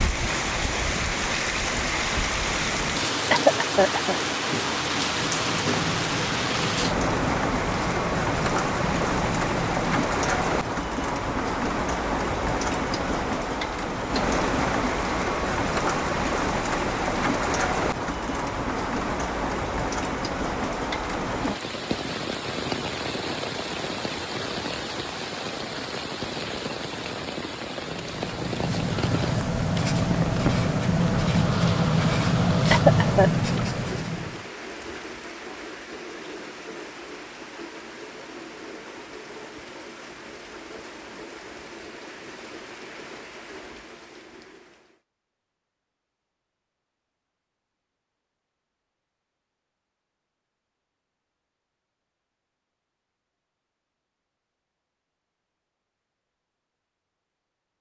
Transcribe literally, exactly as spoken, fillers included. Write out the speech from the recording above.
(no speech)